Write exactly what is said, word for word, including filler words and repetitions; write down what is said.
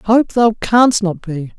Hope thou canst not be.